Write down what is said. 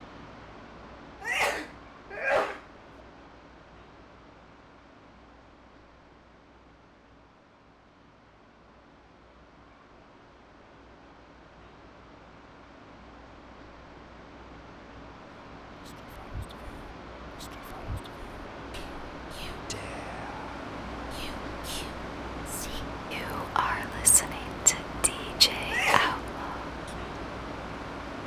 You are listening to DJ Outlaw.